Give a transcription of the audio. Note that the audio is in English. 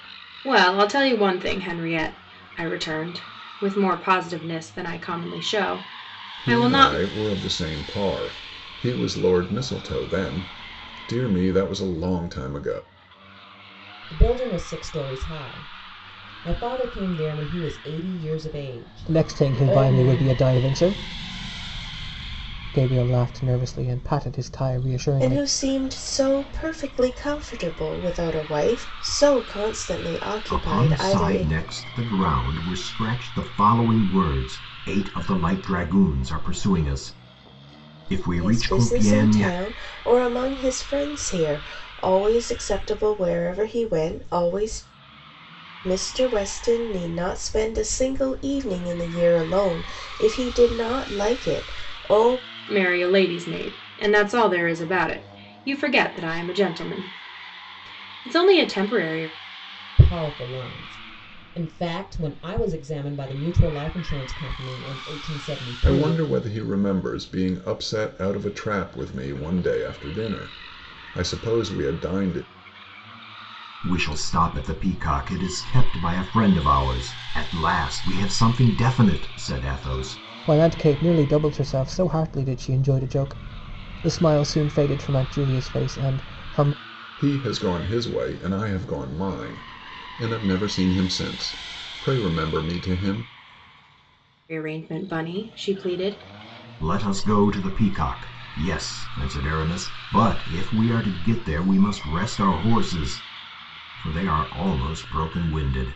"Well, I'll tell you one thing, Henriette," I returned, with more positiveness than I commonly show. "I will not—" He and I were of the same par. He was Lord Mistletoe then. Dear me, that was a long time ago. The building was 6 stories high. My father came there when he was 80 years of age. The next thing he'll buy me will be a diving suit. Gabriel laughed nervously and patted his tie reassuringly. And who seemed so perfectly comfortable without a wife, so constantly occupied. On the side next to the ground were scratched the following words: 8 of the light dragoons are pursuing us. If we reach Compiègne, in town or among his friends here, always acceptable wherever he went, always. Mr. Weston need not spend a single evening in the year alone if he did not like it. Oh, marry a lady's maid, and that's all there is about it. You forget that I am a gentleman. It's only a temporary... Powerful lines. In fact, when I was examined by the Mutual Life Insurance Company in 1873... I wonder whether he remembers being upset out of a trap with me one day after dinner. I suppose we had dined it. We shall stop at the Peacock. It is kept by a friend of ours. At last we have something definite, said Athos. My Aunt Kate nearly doubled herself, so heartily did she enjoy the joke. The smile soon faded from Aunt Julia's face, and He has gone his way, and I have gone mine, and I've never seen him since. Pray remember me to him. Arrangement, Bunny, she pleaded. Let us go to the Peacock. Yes, answered Aramis, but if we are to get there, we must rest our horses, for they are almost broken-winded.